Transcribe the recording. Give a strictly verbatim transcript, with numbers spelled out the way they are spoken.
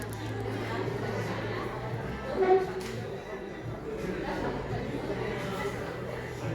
(no speech)